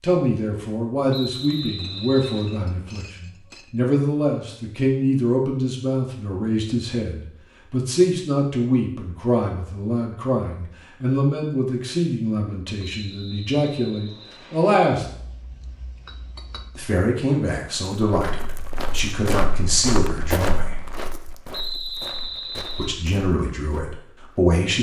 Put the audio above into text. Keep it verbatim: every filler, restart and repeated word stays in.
Tell me, therefore, why this weeping, and wherefore thine affliction? Nevertheless, the king neither opened his mouth nor raised his head, but ceased not to weep and cry with a loud crying, and lament with exceeding lamentation, and ejaculate, Alas! The fairy came back so delighted that she could not conceal her joy, which generally drew it. Away she